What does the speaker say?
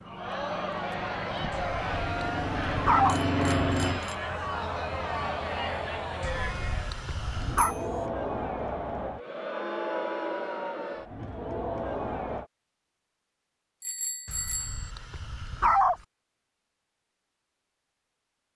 (no speech)